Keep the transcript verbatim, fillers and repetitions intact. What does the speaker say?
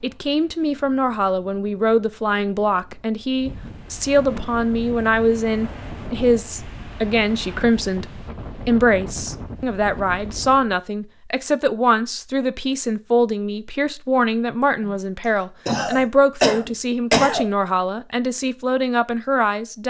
It came to me from Norhala when we rode the flying block, and he sealed upon me when I was in his, again she crimsoned, embrace. Of that ride, saw nothing, except that once, through the peace enfolding me, pierced warning that Martin was in peril, and I broke through to see him clutching Norhala, and to see floating up in her eyes